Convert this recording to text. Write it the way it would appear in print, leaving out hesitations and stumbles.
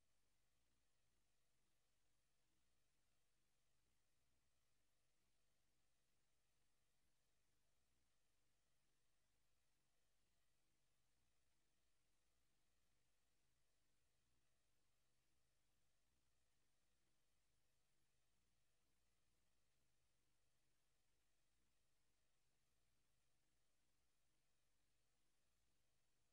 (no speech)